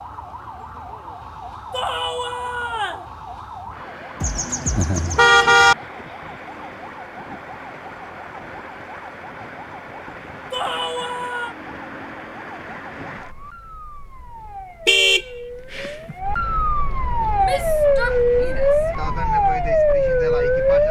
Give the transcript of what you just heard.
(no speech)